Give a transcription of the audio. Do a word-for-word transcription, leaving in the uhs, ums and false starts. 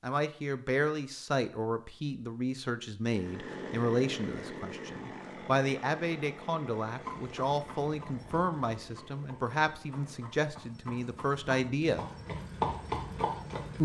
I might here barely cite or repeat the researches made in relation to this question by the Abbé de Condillac, which all fully confirmed my system and perhaps even suggested to me the first idea